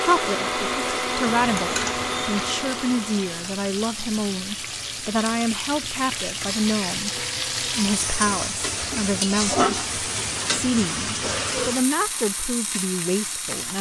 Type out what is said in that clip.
softly I speak, to Radamboy, and chirp in his ear that I love him only, but that I am held captive by the gnome, in his palace under the mountain, seeing me. For the master proved to be wasteful and